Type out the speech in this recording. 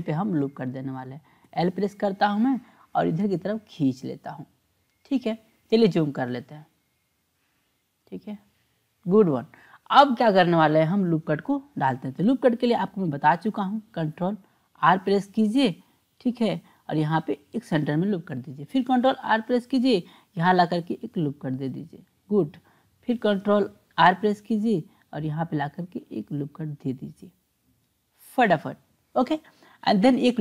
पे हम लूप कर देने वाले हैं। एल प्रेस करता हूँ मैं और इधर की तरफ खींच लेता हूँ। ठीक है, चलिए जूम कर लेते हैं। ठीक है, गुड वन। अब क्या करने वाले हैं, हम लूप कट को डालते हैं। तो लूप कट के लिए आपको मैं बता चुका हूँ, कंट्रोल आर प्रेस कीजिए। ठीक है, और यहाँ पे एक सेंटर में लूप कर दीजिए, फिर कंट्रोल आर प्रेस कीजिए, यहाँ ला करके एक लूप कर दे दीजिए। गुड, फिर कंट्रोल आर प्रेस कीजिए और यहाँ पे ला करके एक लूप कर दे दीजिए फटाफट। ओके, एंड देन एक